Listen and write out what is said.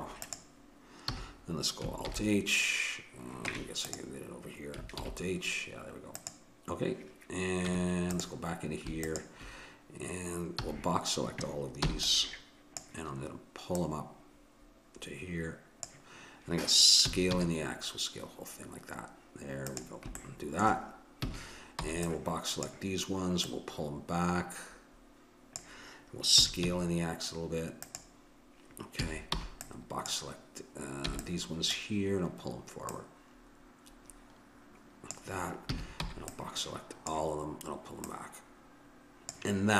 Then let's go Alt-H. I guess I can get it over here. Alt-H. Yeah, there we go. Okay, and let's go back into here. And we'll box select all of these. And I'm going to pull them up to here. And I'm going to scale in the X. We'll scale the whole thing like that. There we go. Do that. And we'll box select these ones. We'll pull them back. We'll scale in the X a little bit. Okay. And box select these ones here, and I'll pull them forward. Like that. And I'll box select all of them, and I'll pull them back. And that